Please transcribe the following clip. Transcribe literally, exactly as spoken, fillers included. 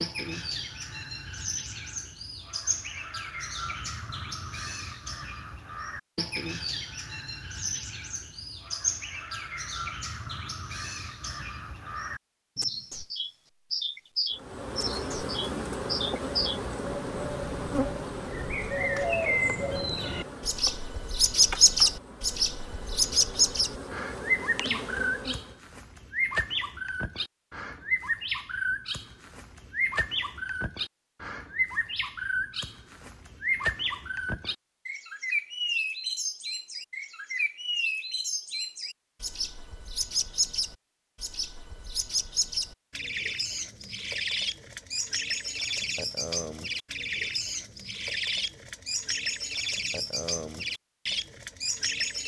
Um, um,